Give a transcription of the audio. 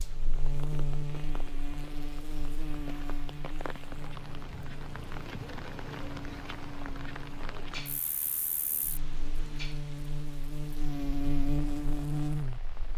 (no speech)